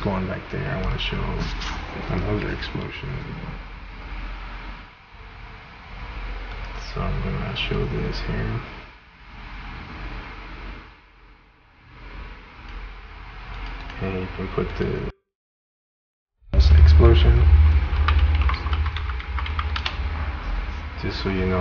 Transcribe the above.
Going back there, I want to show another explosion. So I'm going to show this here. And you can put the explosion just so you know.